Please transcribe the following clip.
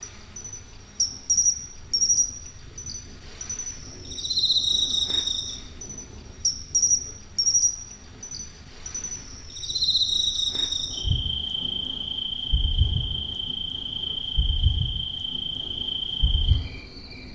(no speech)